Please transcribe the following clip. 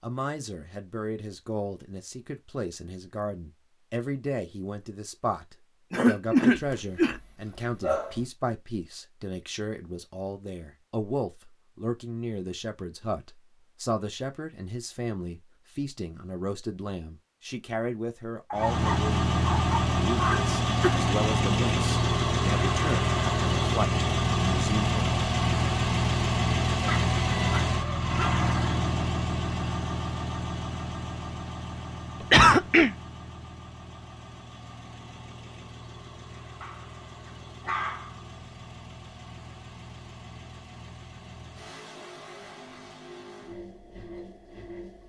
A miser had buried his gold in a secret place in his garden. Every day he went to the spot, dug up the treasure, and counted it piece by piece to make sure it was all there. A wolf, lurking near the shepherd's hut, saw the shepherd and his family feasting on a roasted lamb. She carried with her all her goods, as well as the drinks, and had returned after the flight and resumed her.